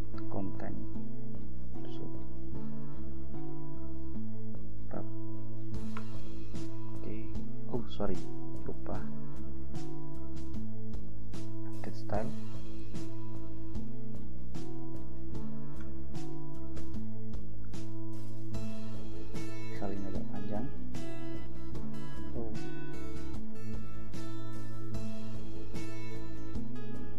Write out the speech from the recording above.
konten bab. Oke. Oh sorry, lupa update style. Salin agak panjang.